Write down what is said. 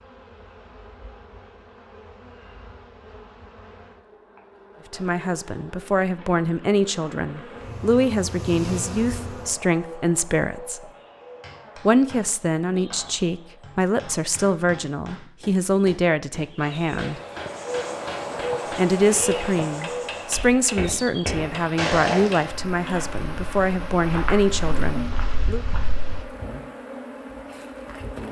To my husband before I have borne him any children. Louis has regained his youth, strength, and spirits. One kiss, then, on each cheek. My lips are still virginal. He has only dared to take my hand. And it is supreme. Springs from the certainty of having brought new life to my husband before I have borne him any children.